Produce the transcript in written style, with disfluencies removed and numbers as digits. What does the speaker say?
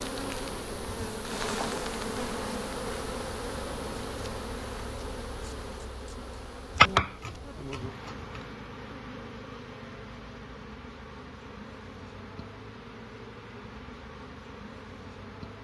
(no speech)